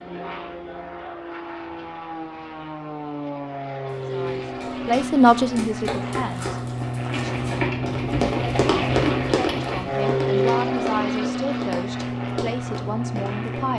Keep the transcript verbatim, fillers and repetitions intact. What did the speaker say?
Place an object in his little hands. And while his eyes are still closed, place it once more in the pile.